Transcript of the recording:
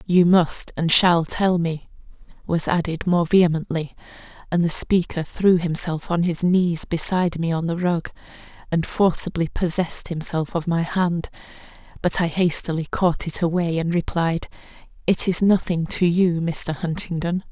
"You must and shall tell me," was added more vehemently, and the speaker threw himself on his knees beside me on the rug, and forcibly possessed himself of my hand, but I hastily caught it away and replied, "It is nothing to you, Mr. Huntingdon."